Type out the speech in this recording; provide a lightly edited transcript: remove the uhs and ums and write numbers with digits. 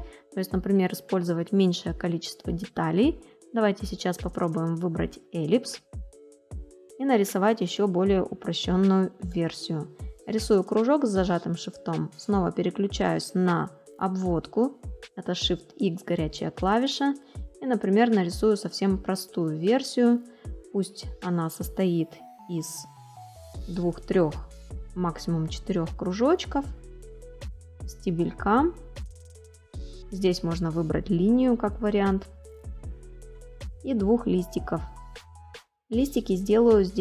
То есть, например, использовать меньшее количество деталей. Давайте сейчас попробуем выбрать эллипс и нарисовать еще более упрощенную версию. Рисую кружок с зажатым шифтом, снова переключаюсь на обводку, это Shift-X, горячая клавиша, и, например, нарисую совсем простую версию, пусть она состоит из 2-3, максимум 4 кружочков, стебелька. Здесь можно выбрать линию как вариант и 2 листиков. Листики сделаю здесь